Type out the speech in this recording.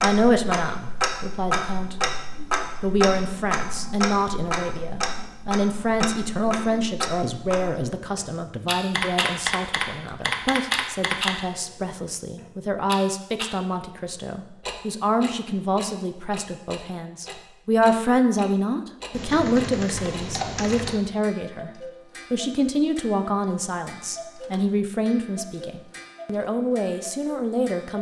I know it, madame, replied the Count, but we are in France, and not in Arabia, and in France eternal friendships are as rare as the custom of dividing bread and salt with one another. But, said the Countess breathlessly, with her eyes fixed on Monte Cristo, whose arm she convulsively pressed with both hands, we are friends, are we not? The Count looked at Mercedes, as if to interrogate her, but she continued to walk on in silence, and he refrained from speaking. In their own way, sooner or later,